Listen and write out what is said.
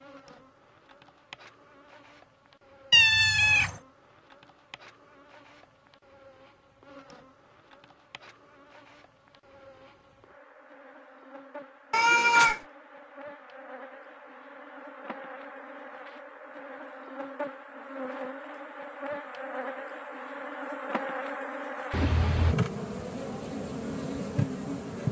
(no speech)